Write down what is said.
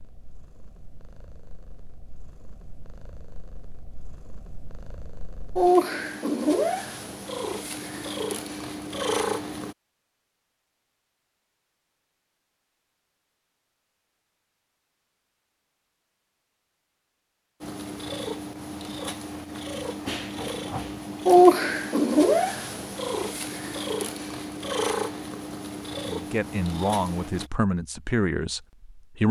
Get in wrong with his permanent superiors.